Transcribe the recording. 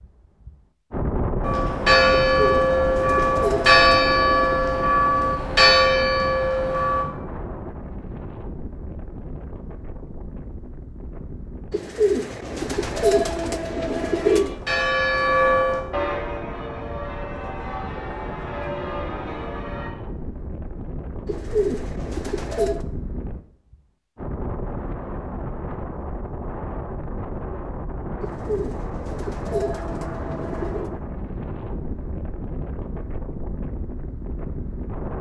(no speech)